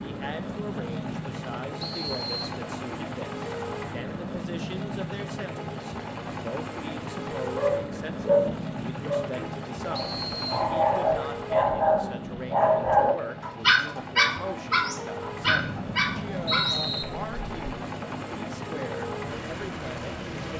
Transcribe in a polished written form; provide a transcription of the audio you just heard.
Add to a range the size of the orbits that suit them, then the positions of their centers, both being supposed eccentric with respect to the sun, he could not get any such arrangement to work with uniform motion about the sun. Geo, mark you, p squared for every planet is the